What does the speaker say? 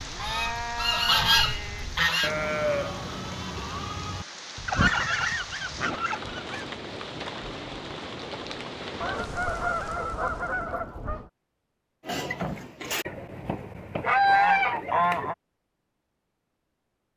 (no speech)